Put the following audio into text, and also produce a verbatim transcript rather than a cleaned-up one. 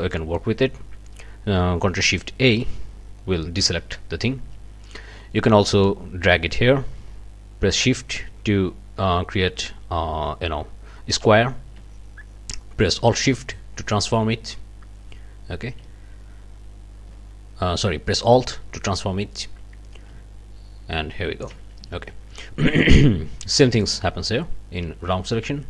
I can work with it. uh, Control Shift A will deselect the thing. You can also drag it here, press Shift to uh, create uh, you know a square, press Alt Shift to transform it. Okay, uh, sorry, press Alt to transform it, and here we go. Okay. Same things happens here in round selection.